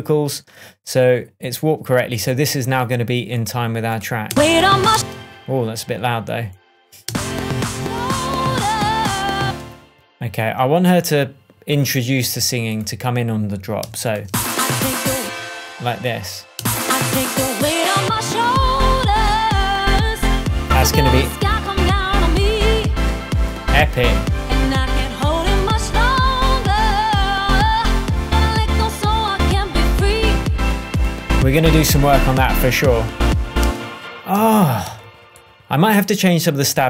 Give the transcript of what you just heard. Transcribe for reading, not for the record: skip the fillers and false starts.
vocals, so it's warped correctly. So this is now going to be in time with our track. Oh, that's a bit loud though. Okay, I want her to introduce the singing to come in on the drop, so like this. That's going to be epic. We're going to do some work on that for sure. Oh, I might have to change some of the stab